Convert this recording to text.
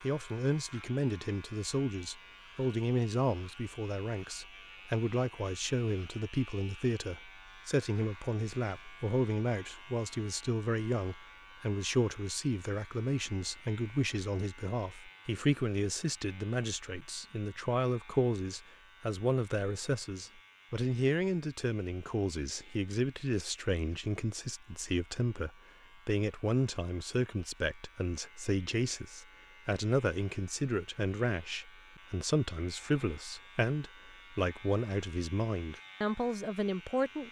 He often earnestly commended him to the soldiers, holding him in his arms before their ranks, and would likewise show him to the people in the theatre, setting him upon his lap or holding him out whilst he was still very young, and was sure to receive their acclamations and good wishes on his behalf. He frequently assisted the magistrates in the trial of causes as one of their assessors, but in hearing and determining causes he exhibited a strange inconsistency of temper, being at one time circumspect and sagacious, at another inconsiderate and rash, and sometimes frivolous, and like one out of his mind. Examples of an important